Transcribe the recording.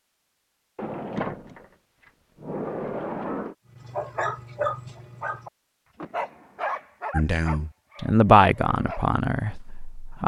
Down. And the bygone upon earth.